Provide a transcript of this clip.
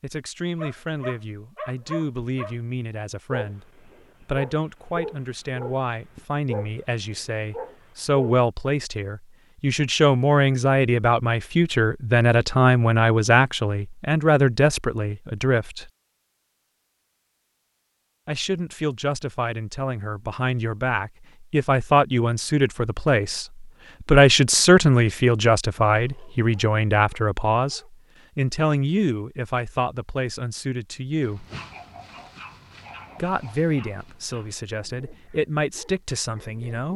It's extremely friendly of you. I do believe you mean it as a friend. But I don't quite understand why, finding me, as you say, so well placed here, you should show more anxiety about my future than at a time when I was actually, and rather desperately, adrift. I shouldn't feel justified in telling her behind your back if I thought you unsuited for the place. But I should certainly feel justified, he rejoined after a pause, in telling you if I thought the place unsuited to you. Got very damp, Sylvie suggested. It might stick to something, you know?